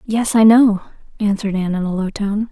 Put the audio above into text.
"Yes, I know," answered Anne in a low tone.